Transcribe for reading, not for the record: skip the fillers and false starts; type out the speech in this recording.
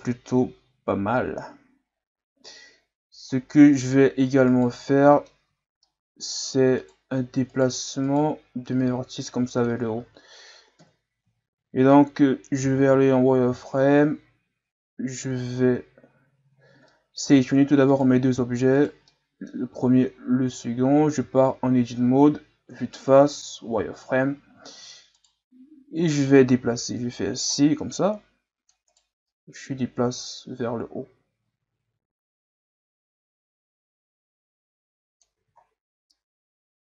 plutôt pas mal. Ce que je vais également faire, c'est un déplacement de mes vertices comme ça vers le haut. Et donc je vais aller en wireframe, je vais sélectionner tout d'abord mes deux objets, le premier, le second. Je pars en edit mode, vue de face, wireframe, et je vais déplacer. Je fais C comme ça, je déplace vers le haut.